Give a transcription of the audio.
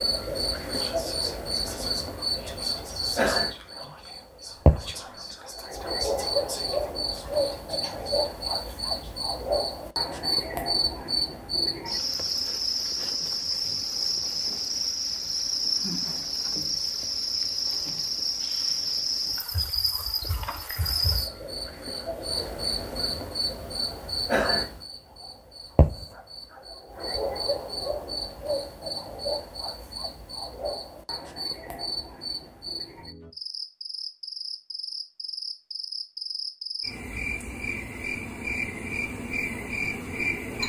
(no speech)